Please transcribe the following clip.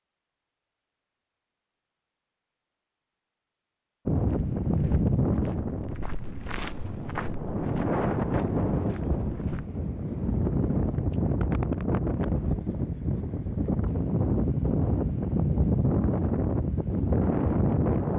(no speech)